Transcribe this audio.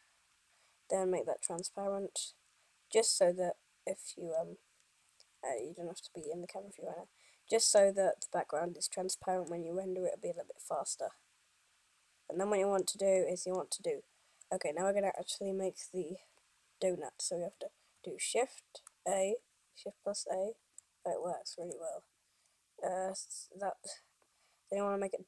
then make that transparent, just so that if you you don't have to be in the camera view right now, just so that the background is transparent when you render it, it'll be a little bit faster. And then what you want to do is okay, now we're going to actually make the donut, so we have to do Shift plus A, it works really well. Then you want to make it